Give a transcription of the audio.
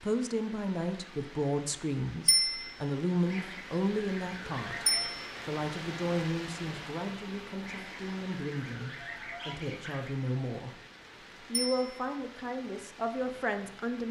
closed in by night with broad screens, and illumined only in that part. The light of the drawing room seems gradually contracting and dwindling until it shall be no more. You will find the kindness of your friends undiminished.